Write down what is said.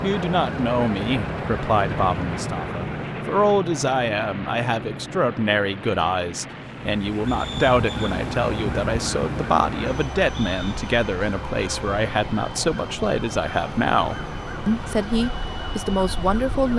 "You do not know me," replied Baba Mustapha. "For old as I am, I have extraordinary good eyes, and you will not doubt it when I tell you that I sewed the body of a dead man together in a place where I had not so much light as I have now." "Said he, "is the most wonderful